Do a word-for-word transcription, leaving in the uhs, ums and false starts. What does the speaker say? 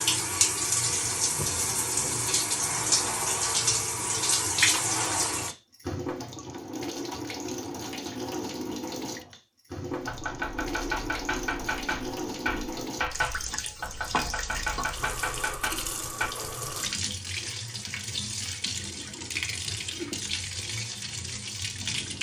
(no speech)